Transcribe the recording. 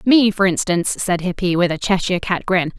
Me, for instance, said Hippie with a Cheshire Cat grin.